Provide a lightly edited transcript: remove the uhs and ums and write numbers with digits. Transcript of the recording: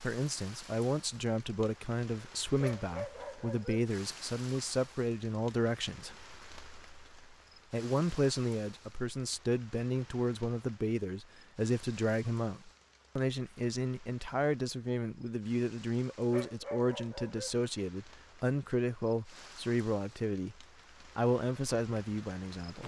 For instance, I once dreamt about a kind of swimming bath where the bathers suddenly separated in all directions. At one place on the edge, a person stood bending towards one of the bathers as if to drag him out. The explanation is in entire disagreement with the view that the dream owes its origin to dissociated, uncritical cerebral activity. I will emphasize my view by an example.